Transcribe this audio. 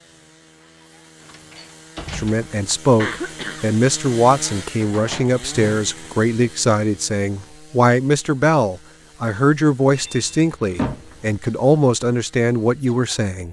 and spoke, and Mr. Watson came rushing upstairs, greatly excited, saying, "Why, Mr. Bell, I heard your voice distinctly, and could almost understand what you were saying."